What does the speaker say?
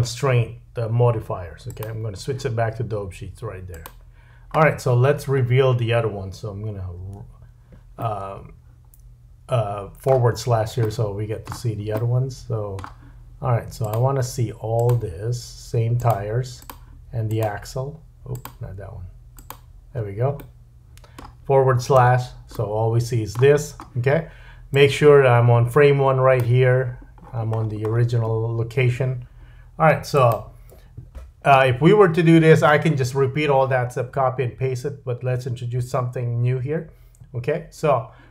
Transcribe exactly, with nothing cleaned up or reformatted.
constraint the modifiers. Okay, I'm going to switch it back to dope sheets right there. All right, so let's reveal the other one. So I'm going to uh, uh, forward slash here so we get to see the other ones. So all right, so I want to see all this, same tires and the axle. Oh, not that one. There we go. Forward slash. So all we see is this. Okay. Make sure I'm on frame one right here. I'm on the original location. All right. So uh, if we were to do this, I can just repeat all that stuff, copy and paste it. But let's introduce something new here. Okay. So